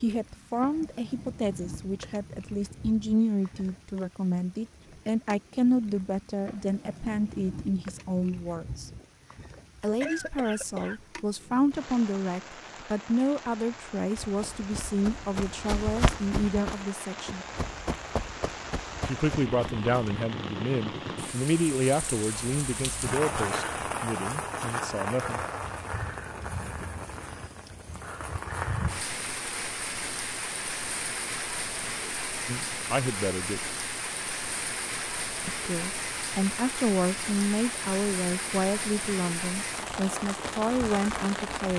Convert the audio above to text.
He had formed a hypothesis which had at least ingenuity to recommend it, and I cannot do better than append it in his own words. A lady's parasol was found upon the wreck, but no other trace was to be seen of the travelers in either of the sections. He quickly brought them down and handed them in, and immediately afterwards leaned against the doorpost, knitting, and saw nothing. I had better, Dick. Of course. And afterwards we made our way quietly to London, whence McCoy went on to carry